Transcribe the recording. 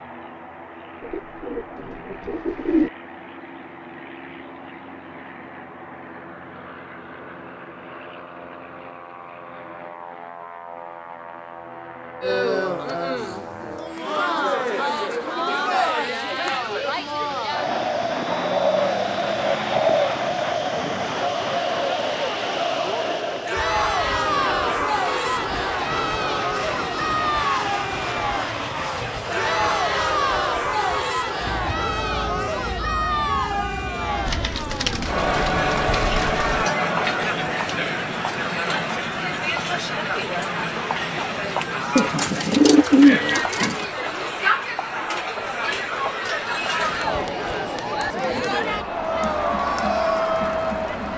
(no speech)